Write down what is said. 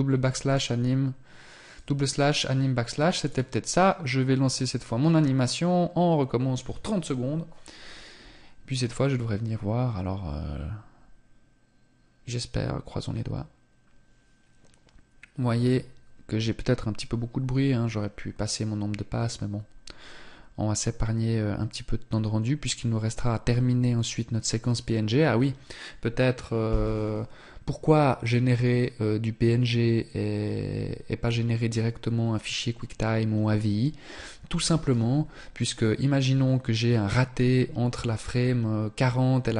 /anime /, c'était peut-être ça. Je vais lancer cette fois mon animation, on recommence pour 30 secondes. Puis cette fois je devrais venir voir, alors j'espère, croisons les doigts. Vous voyez que j'ai peut-être un petit peu beaucoup de bruit, hein. J'aurais pu passer mon nombre de passes, mais bon. On va s'épargner un petit peu de temps de rendu puisqu'il nous restera à terminer ensuite notre séquence PNG. Ah oui, peut-être pourquoi générer du PNG et pas générer directement un fichier QuickTime ou AVI? Tout simplement puisque imaginons que j'ai un raté entre la frame 40 et la